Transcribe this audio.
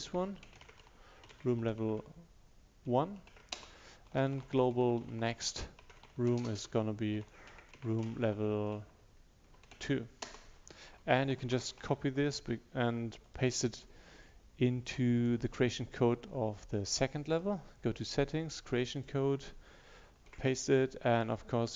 this one, room level 1, and global next room is gonna be room level 2. And you can just copy this and paste it into the creation code of the second level. Go to settings, creation code, paste it, and of course